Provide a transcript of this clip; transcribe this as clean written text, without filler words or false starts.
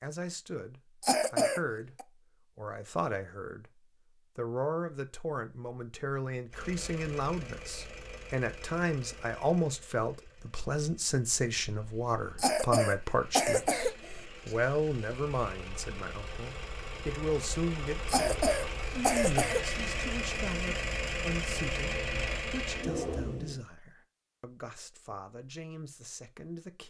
As I stood, I heard, or I thought I heard, the roar of the torrent momentarily increasing in loudness, and at times I almost felt the pleasant sensation of water upon my parched lips. "Well, never mind," said my uncle. "It will soon get better." Which dost thou desire? August father, James II, the